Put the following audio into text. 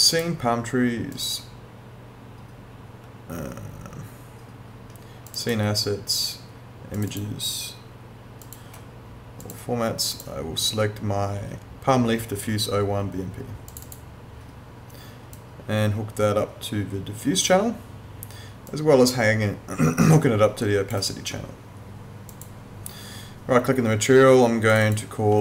Seeing palm trees, scene assets, images, or formats, I will select my palm leaf diffuse 01 BMP and hook that up to the diffuse channel, as well as hooking it up to the opacity channel. Right click in the material, I'm going to call